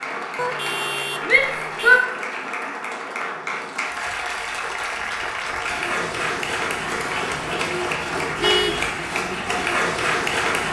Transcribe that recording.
(no speech)